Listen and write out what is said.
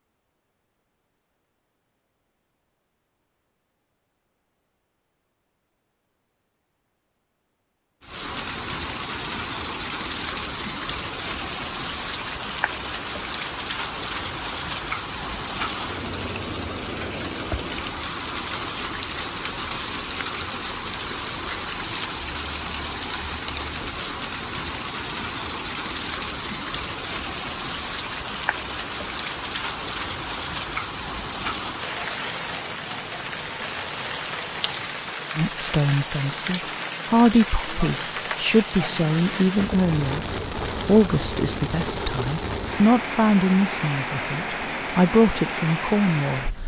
At stone fences, hardy poppies should be sown even earlier. August is the best time. Not found in this neighbourhood. I brought it from Cornwall